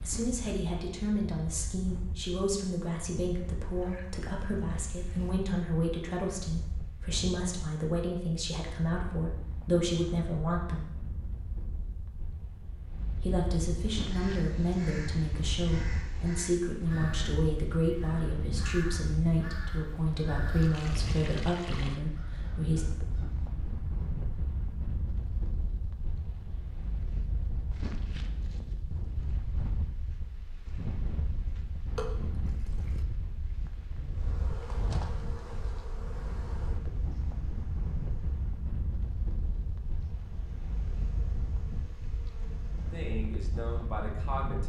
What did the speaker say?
As soon as Hetty had determined on the scheme, she rose from the grassy bank of the pool, took up her basket, and went on her way to Treddleston, for she must buy the wedding things she had come out for, though she would never want them. He left a sufficient number of men there to make a show, and secretly marched away the great body of his troops in the night to a point about 3 miles further up the river, where he is known by the cognitive